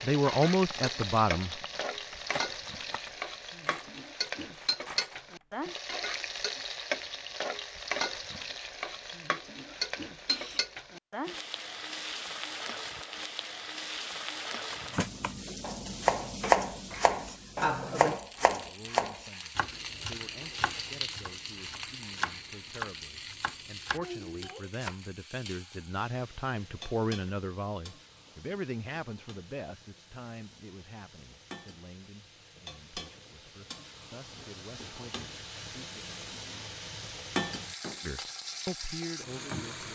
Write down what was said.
They were almost at the bottom. Fortunately for them, the defenders did not have time to pour in another volley. If everything happens for the best, it's time it was happening, said Langdon in an impatient whisper. Thus did West Pointers speak with the peered over their